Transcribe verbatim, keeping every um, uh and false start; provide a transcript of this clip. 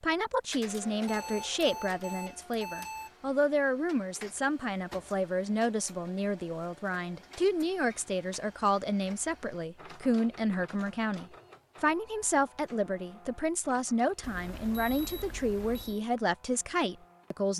Pineapple cheese is named after its shape rather than its flavor, although there are rumors that some pineapple flavor is noticeable near the oiled rind. Two New York staters are called and named separately, Coon and Herkimer County. Finding himself at liberty, the prince lost no time in running to the tree where he had left his kite.